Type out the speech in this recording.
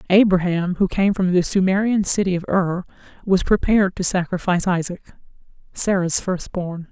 Abraham, who came from the Sumerian city of Ur, was prepared to sacrifice Isaac, Sarah's firstborn.